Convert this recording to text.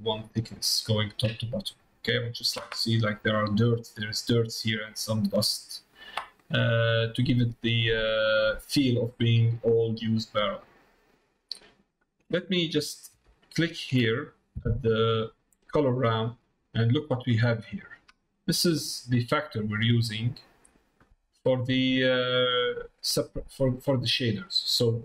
one thickness going top to bottom. Okay, I would just like to see like there is dirt here and some dust to give it the feel of being old used barrel. Let me just click here at the color ramp and look what we have here. This is the factor we're using for the shaders. So